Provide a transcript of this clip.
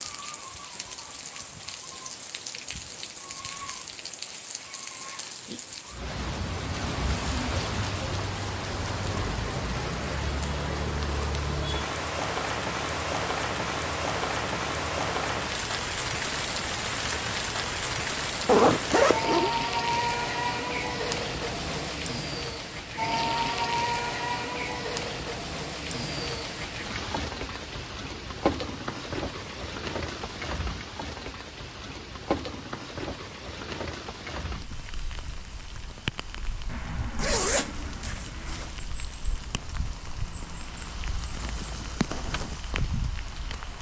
(no speech)